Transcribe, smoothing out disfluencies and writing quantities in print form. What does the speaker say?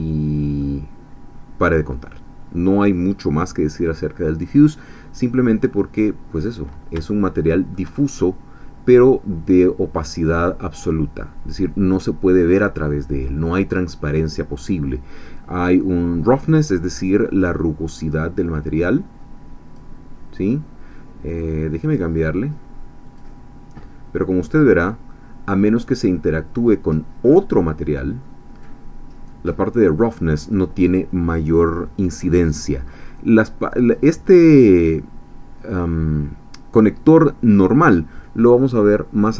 y pare de contar. No hay mucho más que decir acerca del diffuse, simplemente porque, pues eso, es un material difuso, pero de opacidad absoluta. Es decir, no se puede ver a través de él, no hay transparencia posible. Hay un roughness, es decir, la rugosidad del material. ¿Sí? Déjeme cambiarle. Pero como usted verá, a menos que se interactúe con otro material, la parte de roughness no tiene mayor incidencia. Este conector normal lo vamos a ver más